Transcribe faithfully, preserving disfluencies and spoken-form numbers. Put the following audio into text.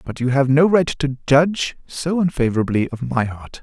but you have no right to judge so unfavorably of my heart.